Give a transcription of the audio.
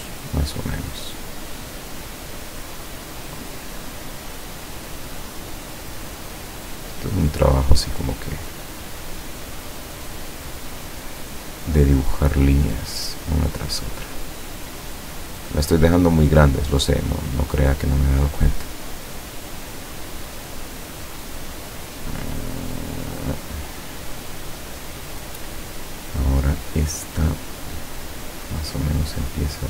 más o menos. Esto es un trabajo así como que de dibujar líneas una tras otra. La estoy dejando muy grandes, lo sé, no crea que no me he dado cuenta. Ahora esta más o menos empieza